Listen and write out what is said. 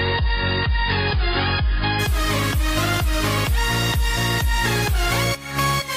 (no speech)